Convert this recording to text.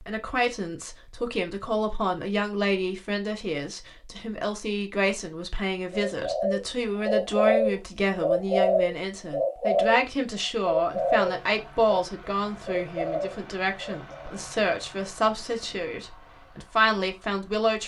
an acquaintance took him to call upon a young lady friend of his to whom Elsie Grayson was paying a visit, and the two were in the drawing room together when the young men entered. They dragged him to shore and found that 8 balls had gone through him in different directions in search for a substitute, and finally found Willow